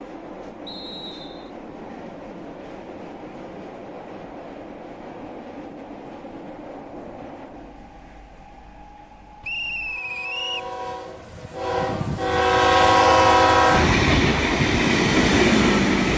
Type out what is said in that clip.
(no speech)